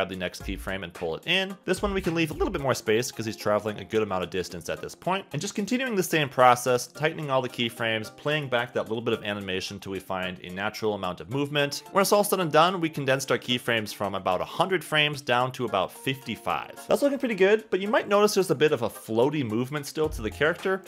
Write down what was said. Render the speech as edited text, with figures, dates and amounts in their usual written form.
grab the next keyframe and pull it in. This one we can leave a little bit more space because he's traveling a good amount of distance at this point. And just continuing the same process, tightening all the keyframes, playing back that little bit of animation till we find a natural amount of movement. When it's all said and done, we condensed our keyframes from about 100 frames down to about 55. That's looking pretty good, but you might notice there's a bit of a floaty movement still to the character.